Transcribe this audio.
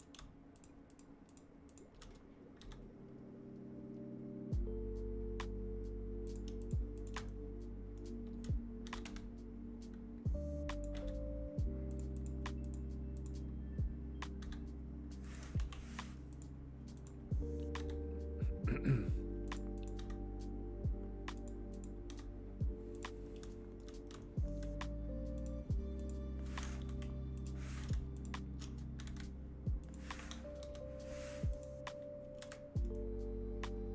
(no speech)